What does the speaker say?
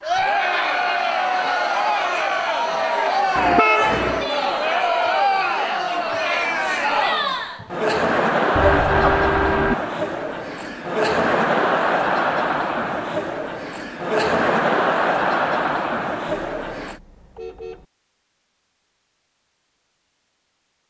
(no speech)